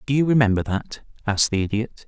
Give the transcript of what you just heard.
Do you remember that?" asked the Idiot.